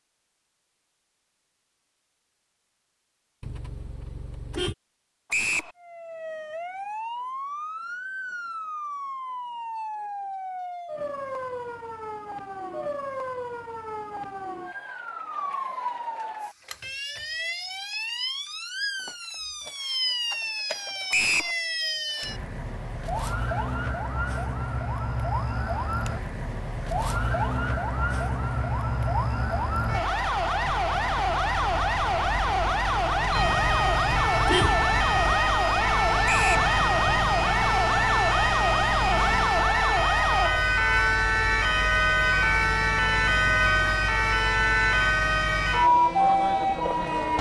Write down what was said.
(no speech)